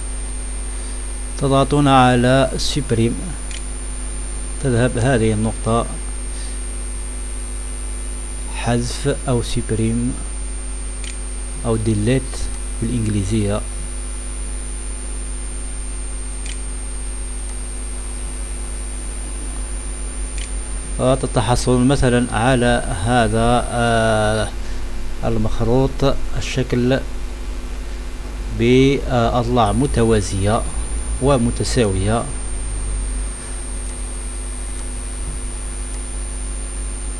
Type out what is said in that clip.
تضغطون على سوبريم، تذهب هذه النقطة حذف أو سوبريم أو ديليت بالإنجليزية. تتحصلون مثلا على هذا المخروط الشكل بأضلاع متوازية ومتساوية.